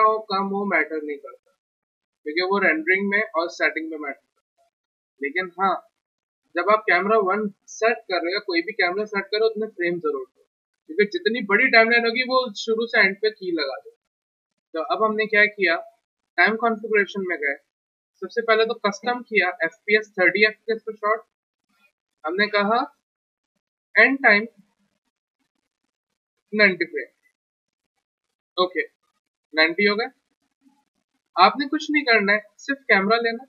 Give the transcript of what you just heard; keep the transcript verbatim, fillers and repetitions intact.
वो काम वो मैटर नहीं करता, क्योंकि वो रेंडरिंग में और सेटिंग में मैटर करता है। लेकिन हाँ, जब आप कैमरा वन सेट कर रहे हो, कोई भी कैमरा सेट करो, उतने फ्रेम जरूर दो, क्योंकि जितनी बड़ी टाइमलाइन होगी वो शुरू से एंड पे की लगा दो। तो अब हमने क्या किया, टाइम कॉन्फ़िगरेशन में गए, सबसे पहले तो कस्टम किया F P S thirty F P S पर शॉट। हमने कहा and time ninety frame, okay ninety हो गए। आपने कुछ नहीं करना है, सिर्फ कैमरा लेना,